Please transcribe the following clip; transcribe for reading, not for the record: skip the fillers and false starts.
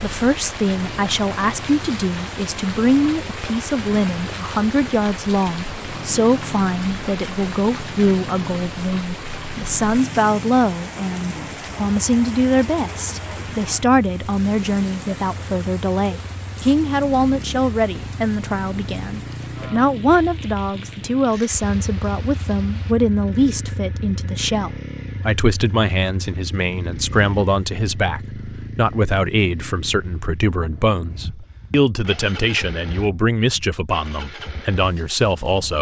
The first thing I shall ask you to do is to bring me a piece of linen 100 yards long, so fine that it will go through a gold ring." The sons bowed low, and, promising to do their best, they started on their journey without further delay. The King had a walnut shell ready, and the trial began. But not one of the dogs the 2 eldest sons had brought with them would in the least fit into the shell. I twisted my hands in his mane and scrambled onto his back, not without aid from certain protuberant bones. "Yield to the temptation, and you will bring mischief upon them, and on yourself also."